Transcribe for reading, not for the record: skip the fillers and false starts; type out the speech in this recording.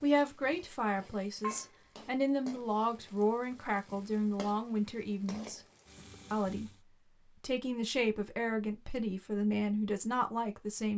We have great fireplaces, and in them the logs roar and crackle during the long winter evenings. Taking the shape of arrogant pity for the man who does not like the same